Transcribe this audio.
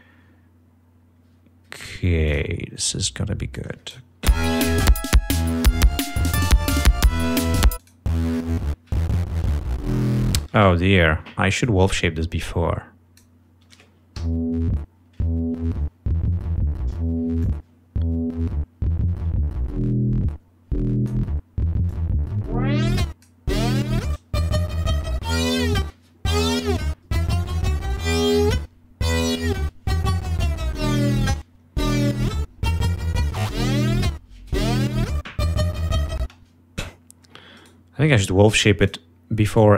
Okay, this is gonna be good. Oh dear, I should wolf shape this before. I think I should wolf shape it before